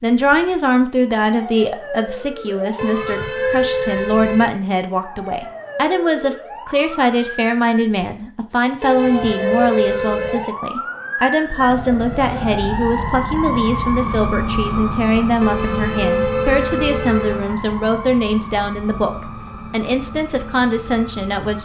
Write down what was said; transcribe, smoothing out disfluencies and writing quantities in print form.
Then drawing his arm through that of the obsequious Mr. Crushton, Lord Muttonhead walked away. Adam was a clear-sighted, fair-minded man, a fine fellow indeed, morally as well as physically. Adam paused and looked at Hetty, who was plucking the leaves from the filbert trees and tearing them up in her hand, hurried to the assembly rooms and wrote their names down in the book, an instance of condescension at which